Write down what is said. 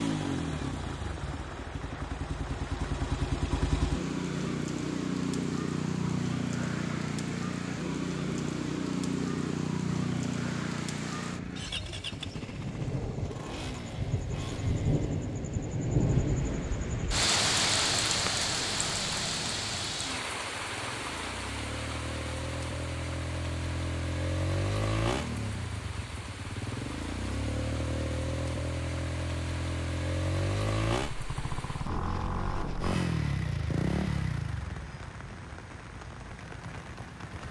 (no speech)